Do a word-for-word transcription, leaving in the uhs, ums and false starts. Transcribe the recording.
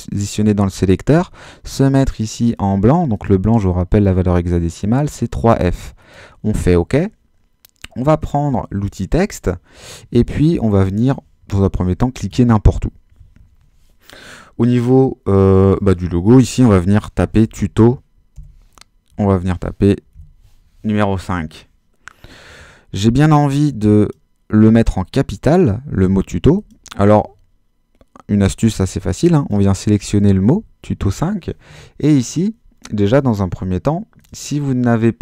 positionner dans le sélecteur, se mettre ici en blanc. Donc le blanc, je vous rappelle, la valeur hexadécimale, c'est trois F. On fait OK. On va prendre l'outil texte et puis on va venir, dans un premier temps, cliquer n'importe où. Au niveau euh, bah, du logo, ici, on va venir taper tuto. On va venir taper numéro cinq. J'ai bien envie de le mettre en capital, le mot tuto. Alors, une astuce assez facile, hein. On vient sélectionner le mot tuto cinq. Et ici, déjà dans un premier temps, si vous n'avez